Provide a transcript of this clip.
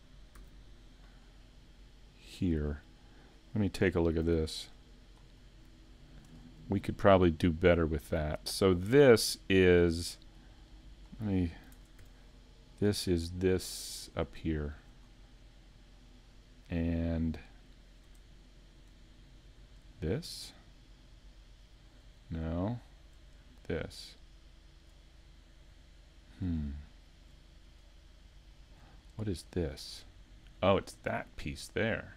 here. Let me take a look at this. We could probably do better with that. So this is, this is this up here. And this? No. This. What is this? Oh, it's that piece there.